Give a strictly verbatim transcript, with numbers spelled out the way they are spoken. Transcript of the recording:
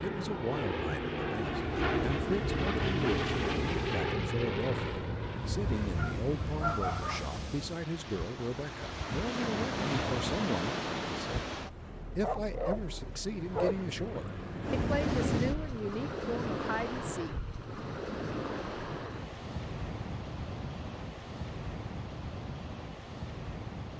It was a wild night at the least, and Fritz hardly wished to be back in Philadelphia, sitting in the old pawnbroker shop beside his girl, Rebecca. "Well, we're looking for someone," he said, "if I ever succeed in getting ashore." They played this new and unique form of hide and seek.